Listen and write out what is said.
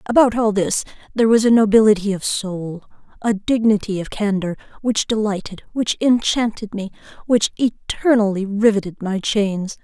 About all this there was a nobility of soul, a dignity of candor, which delighted, which enchanted me, which eternally riveted my chains.